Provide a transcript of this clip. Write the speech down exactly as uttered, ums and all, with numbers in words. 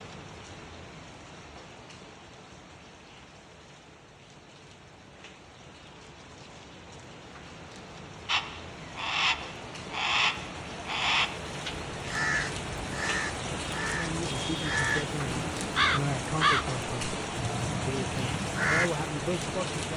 What happened?